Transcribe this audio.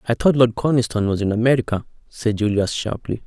"I thought Lord Corniston was in America," said Julius sharply.